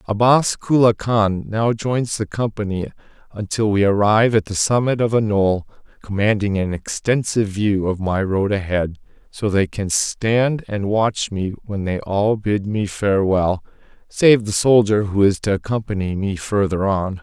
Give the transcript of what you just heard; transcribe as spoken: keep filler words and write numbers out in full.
Abbas Kula Khan now joins the company until we arrive at the summit of a knoll commanding an extensive view of my road ahead, so they can stand and watch me when they all bid me farewell, save the soldier who is to accompany me further on.